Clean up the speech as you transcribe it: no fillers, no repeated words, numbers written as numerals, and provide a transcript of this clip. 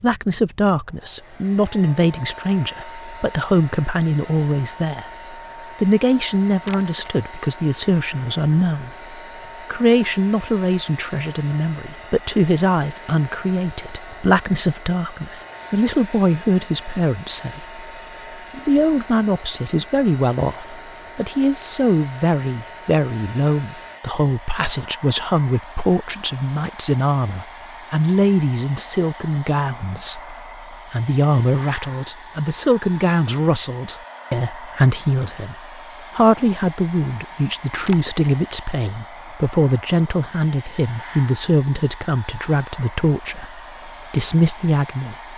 Blackness of darkness, not an invading stranger, but the home companion always there. The negation never understood because the assertion was unknown. Creation not erased and treasured in the memory, but to his eyes uncreated. Blackness of darkness. The little boy heard his parents say, "The old man opposite is very well off, but he is so very, very lone." The whole passage was hung with portraits of knights in armour, and ladies in silken gowns, and the armour rattled, and the silken gowns rustled, and healed him. Hardly had the wound reached the true sting of its pain before the gentle hand of him whom the servant had come to drag to the torture dismissed the agony